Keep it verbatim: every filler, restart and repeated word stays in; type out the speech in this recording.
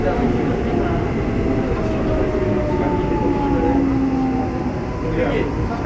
(no speech)